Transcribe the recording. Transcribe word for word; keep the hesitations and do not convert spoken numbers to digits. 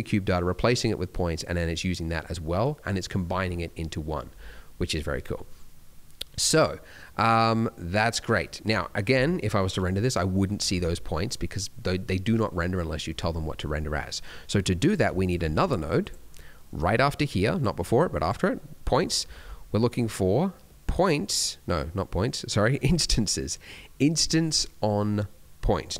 cube data, replacing it with points, and then it's using that as well, and it's combining it into one, which is very cool. So um, that's great. Now, again, if I was to render this, I wouldn't see those points because they, they do not render unless you tell them what to render as. So to do that, we need another node right after here, not before it, but after it, points. We're looking for points, no, not points, sorry, instances. Instance on point.